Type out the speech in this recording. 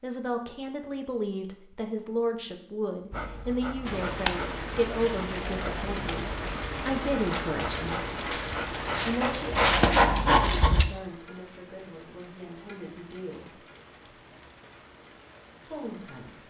Isabel candidly believed that his lordship would, in the usual phrase, get over his disappointment. "I did encourage him." And then she asked him to return to Mr. Goodwood what he intended to do. "Told him, Thomas,